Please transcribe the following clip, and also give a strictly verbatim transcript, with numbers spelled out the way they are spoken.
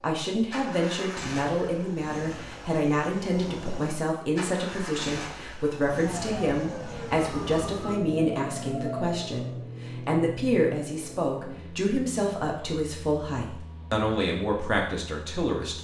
I shouldn't have ventured to meddle in the matter had I not intended to put myself in such a position with reference to him as would justify me in asking the question. And the peer, as he spoke, drew himself up to his full height. Not only a more practiced artillerist